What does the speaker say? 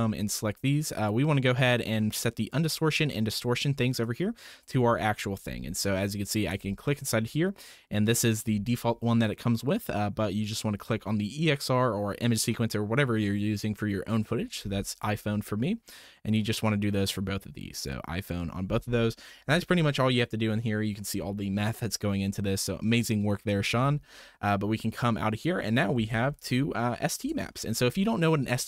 and select these. We want to go ahead and set the undistortion and distortion things over here to our actual thing. And so as you can see, I can click inside here, and this is the default one that it comes with, but you just want to click on the EXR or image sequence or whatever you're using for your own footage. So that's iPhone for me, and you just want to do those for both of these. So iPhone on both of those, and that's pretty much all you have to do in here. You can see all the math that's going into this, so amazing work there, Sean. But we can come out of here, and now we have two ST maps. And so if you don't know what an ST